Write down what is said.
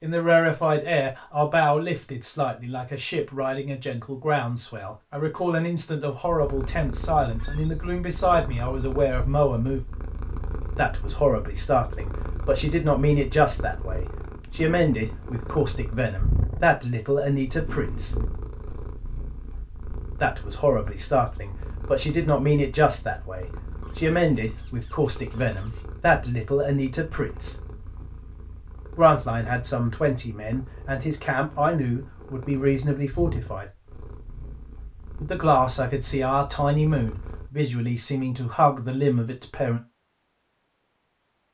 In the rarefied air our bow lifted slightly like a ship riding a gentle ground swell. I recall an instant of horrible tense silence, and in the gloom beside me I was aware of Moa moving. That was horribly startling, but she did not mean it just that way. She amended, with caustic venom, "That little Anita Prince." That was horribly startling, but she did not mean it just that way. She amended, with caustic venom, "That little Anita Prince." Grantline had some 20 men, and his camp, I knew, would be reasonably fortified. With the glass I could see our tiny moon, visually seeming to hug the limb of its parent.